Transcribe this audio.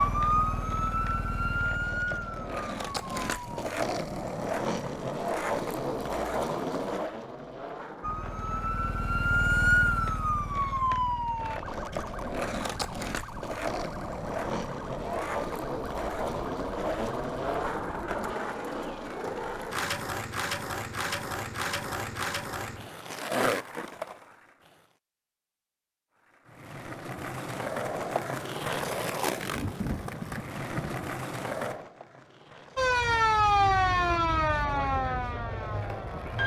(no speech)